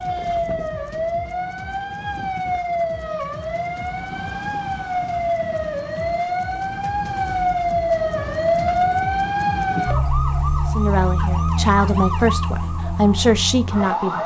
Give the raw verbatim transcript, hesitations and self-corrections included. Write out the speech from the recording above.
Cinderella here, child of my first wife. I am sure she cannot be